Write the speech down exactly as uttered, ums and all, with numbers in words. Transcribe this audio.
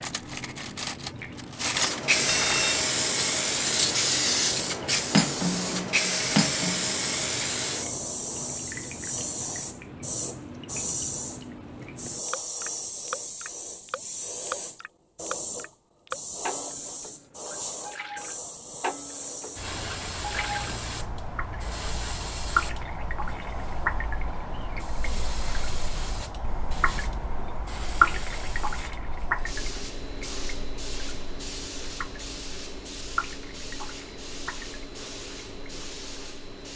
(no speech)